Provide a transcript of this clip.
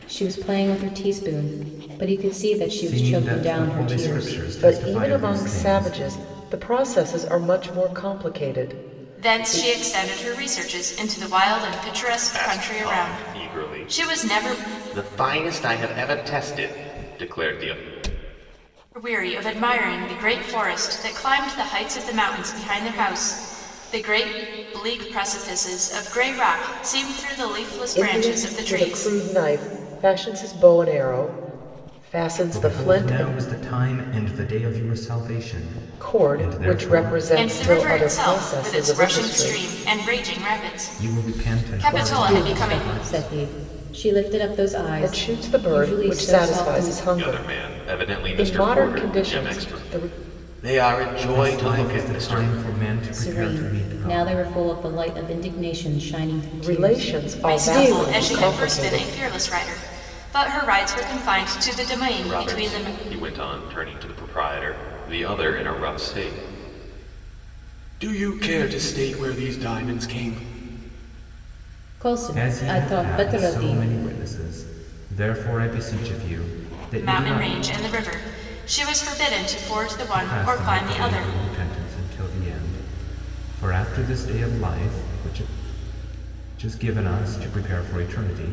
She was playing with her teaspoon, but he could see that she was choking down her tears. But even among savages, the processes are much more complicated. Thence she extended her researches into the wild and picturesque country around. Eagerly. She was never... The finest I have ever tested, declared the other. Weary of admiring the great forest that climbed the heights of the mountains behind their house. The great, bleak precipices of gray rock seemed through the leafless branches of the trees. With a crude knife, fashions his bow and arrow, fastens the flint. Now is the time and the day of your salvation. Cord, which represents still other processes with its rushing stream and raging rapids. You will repent and Capitola had become a... said he. She lifted up those eyes. And shoots the bird, which satisfies his hunger. The other man, evidently Mr. In modern conditions, they are a joy to look at, Mr. Serene. Now they were full of the light of indignation shining through tears. Relations are simple as she had first been a fearless rider, but her rides were confined to the domain between them. He went on, turning to the proprietor, the other in a rough state. Do you care to state where these diamonds came? Coulson, I thought better of thee. So many witnesses. Therefore I beseech of you that mountain range and the river. She was forbidden to ford the one or climb the other. Repentance until the end. For after this day of life, which is given us to prepare for eternity,